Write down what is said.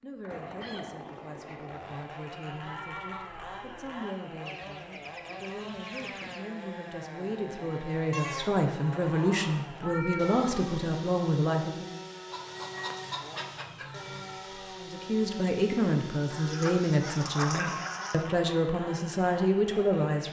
No very heavy sacrifice will be required for attaining this object, but some will be required. For we may hope that men who have just waded through a period of strife and revolution will be the last to put up long with the life of and accused by ignorant persons of aiming at such a life, of pleasure upon the society which will arise from